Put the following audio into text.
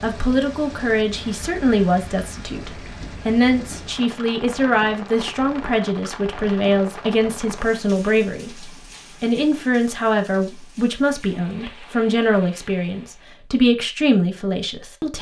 Of political courage he certainly was destitute, and thence chiefly is derived the strong prejudice which prevails against his personal bravery, an inference, however, which must be owned, from general experience, to be extremely fallacious.